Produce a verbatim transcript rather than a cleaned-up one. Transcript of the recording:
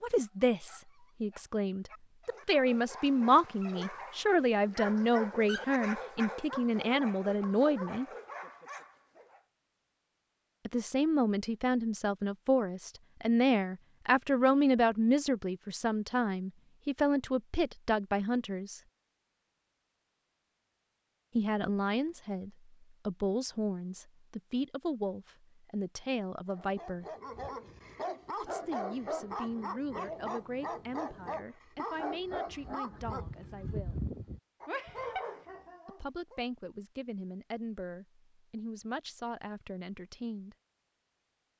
"What is this?" he exclaimed. "The fairy must be mocking me. Surely I have done no great harm in kicking an animal that annoyed me." At the same moment he found himself in a forest, and there, after roaming about miserably for some time, he fell into a pit dug by hunters. He had a lion's head, a bull's horns, the feet of a wolf, and the tail of a viper. "What's the use of being ruler of a great empire if I may not treat my dog as I will?" A public banquet was given him in Edinburgh, and he was much sought after and entertained.